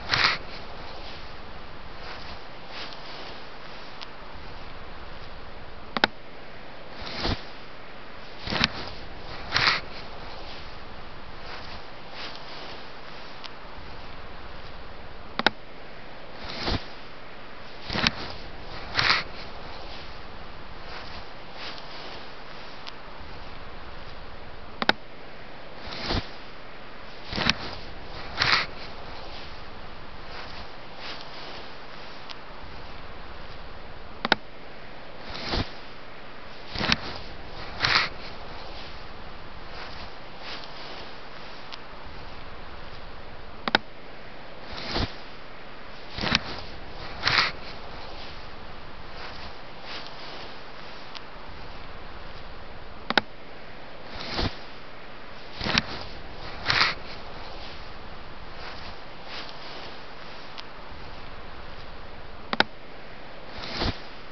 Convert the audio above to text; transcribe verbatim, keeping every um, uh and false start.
(no speech)